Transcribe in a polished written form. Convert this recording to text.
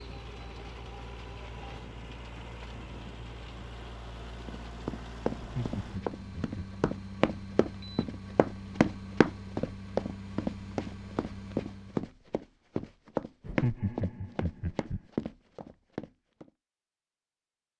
(no speech)